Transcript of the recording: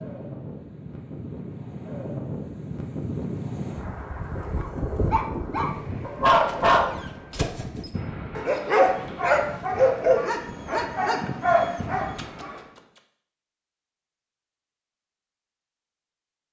(no speech)